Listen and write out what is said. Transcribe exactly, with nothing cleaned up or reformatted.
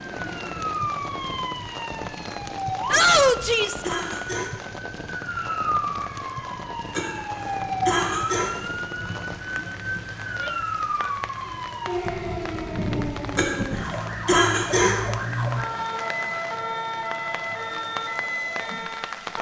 Oh, jeez!